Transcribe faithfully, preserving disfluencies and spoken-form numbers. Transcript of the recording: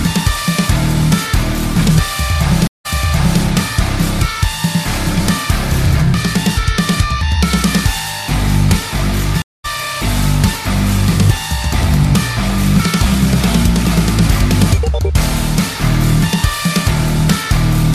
(no speech)